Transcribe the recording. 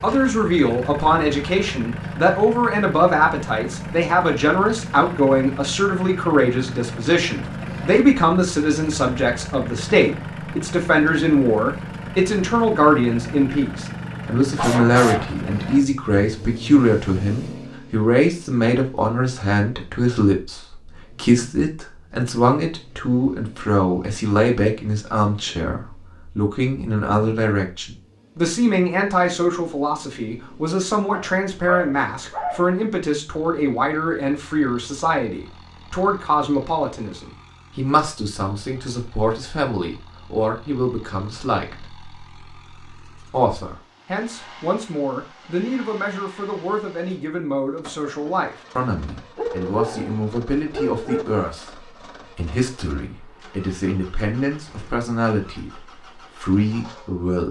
Others reveal, upon education, that over and above appetites, they have a generous, outgoing, assertively courageous disposition. They become the citizen subjects of the state, its defenders in war, its internal guardians in peace. And with the familiarity and easy grace peculiar to him, he raised the maid of honor's hand to his lips, kissed it, and swung it to and fro as he lay back in his armchair, looking in another direction. The seeming anti-social philosophy was a somewhat transparent mask for an impetus toward a wider and freer society, toward cosmopolitanism. He must do something to support his family, or he will become disliked. Author. Hence, once more, the need of a measure for the worth of any given mode of social life. Astronomy, it was the immovability of the earth. In history, it is the independence of personality, free will.